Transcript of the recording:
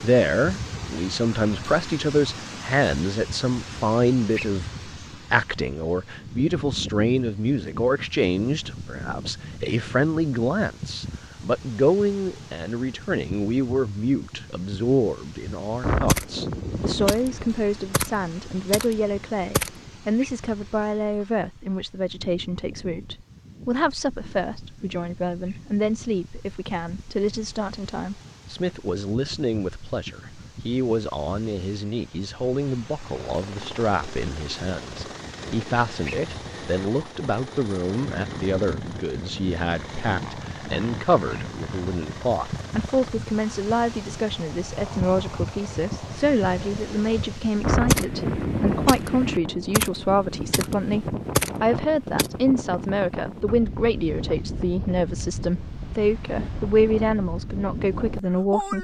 There, we sometimes pressed each other's hands at some fine bit of acting or beautiful strain of music, or exchanged, perhaps, a friendly glance. But going and returning, we were mute, absorbed in our thoughts. The soil is composed of sand and red or yellow clay, and this is covered by a layer of earth in which the vegetation takes root. "We'll have supper first," rejoined Glenarvan, "and then sleep, if we can, till it is starting time." Smith was listening with pleasure. He was on his knees, holding the buckle of the strap in his hands. He fastened it, then looked about the room at the other goods he had packed and covered with a linen cloth, and forthwith commenced a lively discussion of this ethnological thesis, so lively that the Major became excited, and quite contrary to his usual suavity, said bluntly, "I have heard that, in South America, the wind greatly irritates the nervous system. They occur, the wearied animals could not go quicker than a walking